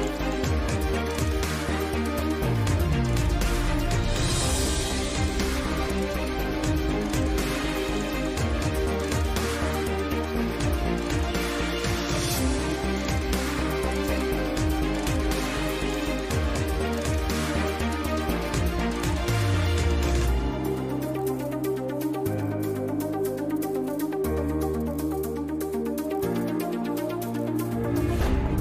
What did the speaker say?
(no speech)